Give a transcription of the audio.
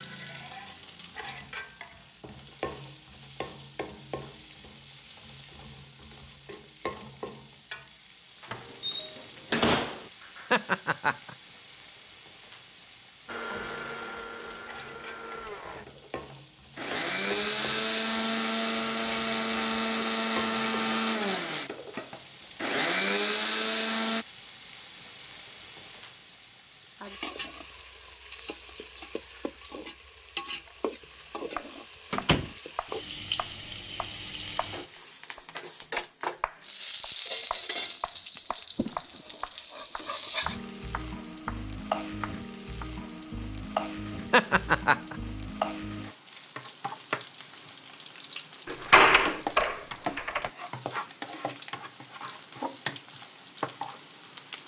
(no speech)